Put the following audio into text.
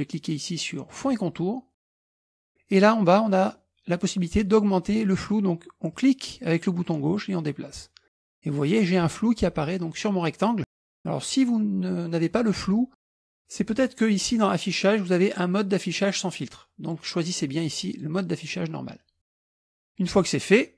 vais cliquer ici sur fond et contour. Et là en bas, on a la possibilité d'augmenter le flou, donc on clique avec le bouton gauche et on déplace. Et vous voyez, j'ai un flou qui apparaît donc sur mon rectangle. Alors si vous n'avez pas le flou, c'est peut-être que ici dans affichage, vous avez un mode d'affichage sans filtre. Donc choisissez bien ici le mode d'affichage normal. Une fois que c'est fait,